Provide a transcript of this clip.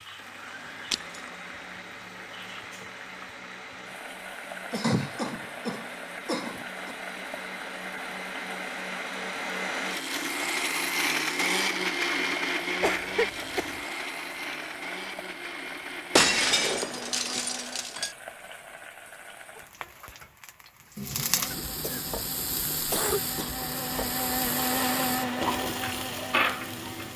(no speech)